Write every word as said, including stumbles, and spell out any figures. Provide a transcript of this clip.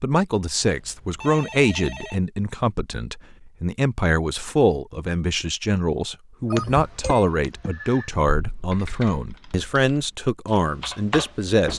But Michael the Sixth was grown aged and incompetent, and the empire was full of ambitious generals who would not tolerate a dotard on the throne. His friends took arms and dispossessed